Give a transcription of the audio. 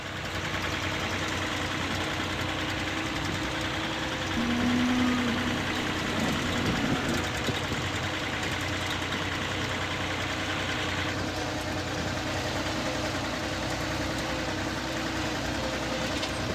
(no speech)